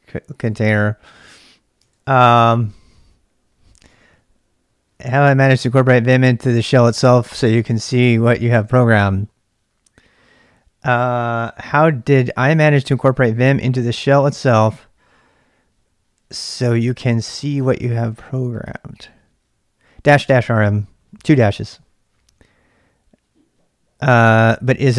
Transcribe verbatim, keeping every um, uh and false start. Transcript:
container. Um, how I managed to incorporate Vim into the shell itself so you can see what you have programmed. Uh, how did I manage to incorporate Vim into the shell itself so you can see what you have programmed? Dash dash rm, two dashes. Uh, but is